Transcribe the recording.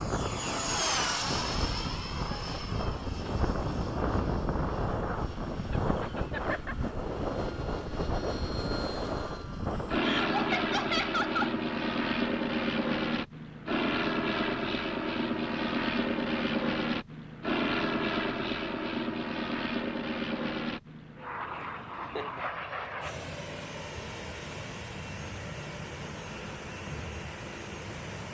(no speech)